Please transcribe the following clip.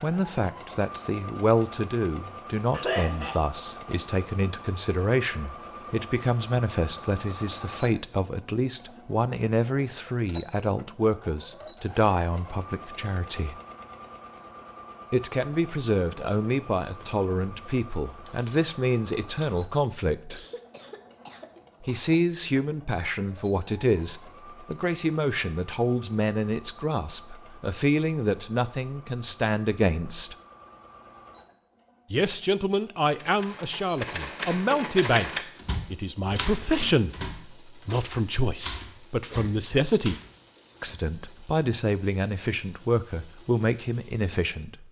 When the fact that the well-to-do do not end thus is taken into consideration, it becomes manifest that it is the fate of at least 1 in every 3 adult workers to die on public charity. It can be preserved only by a tolerant people, and this means eternal conflict. He sees human passion for what it is, a great emotion that holds men in its grasp, a feeling that nothing can stand against. Yes, gentlemen, I am a charlatan, a mountebank. It is my profession, not from choice, but from necessity. Accident, by disabling an efficient worker, will make him inefficient.